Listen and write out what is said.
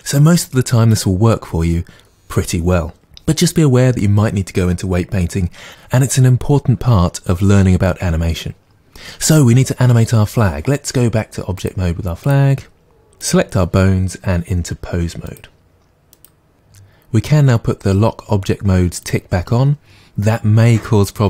So most of the time this will work for you pretty well. But just be aware that you might need to go into weight painting, and it's an important part of learning about animation. So we need to animate our flag. Let's go back to object mode with our flag, select our bones and into pose mode. We can now put the lock object modes tick back on. That may cause problems